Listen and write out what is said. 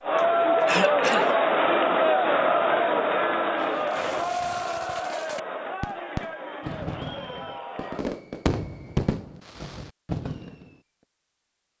(no speech)